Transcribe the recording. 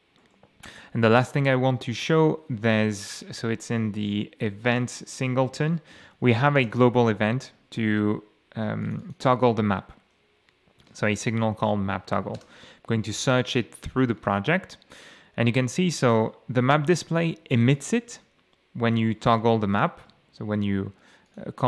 And the last thing I want to show, so it's in the events singleton. We have a global event to toggle the map. So a signal called map toggle. I'm going to search it through the project. And you can see, so the map display emits it when you toggle the map. So when you call